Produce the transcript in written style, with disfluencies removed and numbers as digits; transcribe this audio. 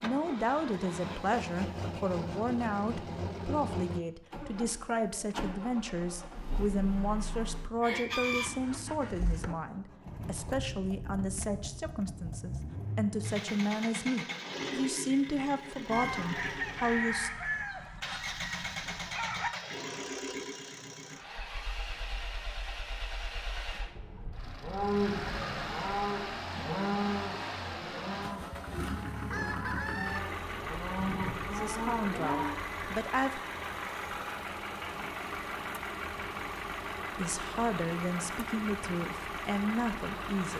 No doubt it is a pleasure for a worn-out profligate to describe such adventures with a monstrous project of the same sort in his mind, especially under such circumstances and to such a man as me. You seem to have forgotten how you... He's a scoundrel, but is harder than speaking the truth, and nothing easier.